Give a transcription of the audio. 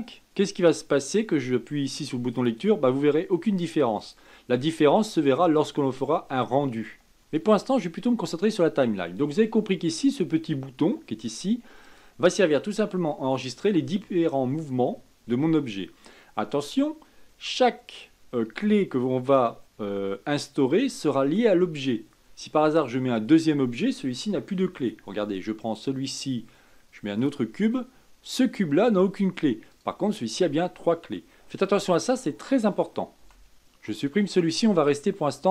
qu'est-ce qui va se passer que j'appuie ici sur le bouton lecture? Vous verrez aucune différence. La différence se verra lorsque l'on fera un rendu. Mais pour l'instant, je vais plutôt me concentrer sur la timeline. Donc vous avez compris qu'ici, ce petit bouton qui est ici va servir tout simplement à enregistrer les différents mouvements de mon objet. Attention, chaque clé que l'on va instaurer sera liée à l'objet. Si par hasard je mets un deuxième objet, celui-ci n'a plus de clé. Regardez, je prends celui-ci, je mets un autre cube. Ce cube-là n'a aucune clé. Par contre, celui-ci a bien 3 clés. Faites attention à ça, c'est très important. Je supprime celui-ci, on va rester pour l'instant